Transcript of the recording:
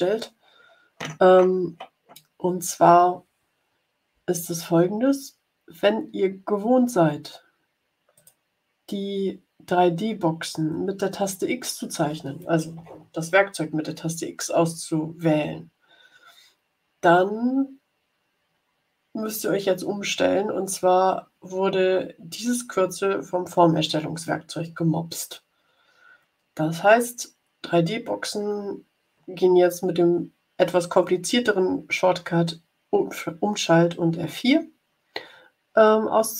stellt. Und zwar ist es Folgendes: Wenn ihr gewohnt seid, die 3D-Boxen mit der Taste X zu zeichnen, also das Werkzeug mit der Taste X auszuwählen, dann müsst ihr euch jetzt umstellen. Und zwar wurde dieses Kürzel vom Formerstellungswerkzeug gemopst. Das heißt, 3D-Boxen gehen jetzt mit dem etwas komplizierteren Shortcut Umschalt und F4 auszuwählen.